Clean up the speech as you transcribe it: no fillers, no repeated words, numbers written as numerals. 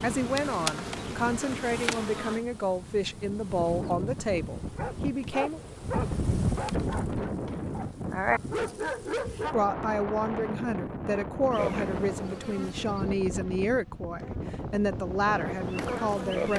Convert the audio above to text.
As he went on, concentrating on becoming a goldfish in the bowl on the table, he became brought by a wandering hunter that a quarrel had arisen between the Shawnees and the Iroquois, and that the latter had recalled their